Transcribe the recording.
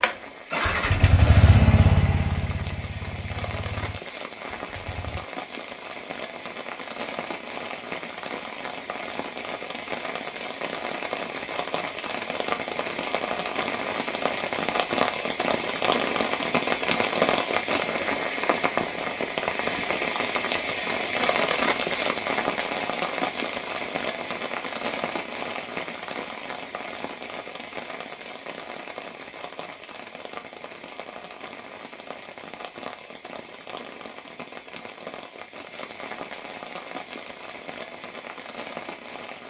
(no speech)